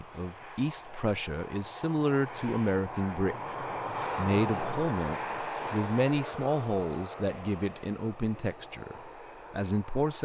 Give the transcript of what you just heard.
of East Prussia is similar to American brick, made of whole milk with many small holes that give it an open texture, as in porcelain.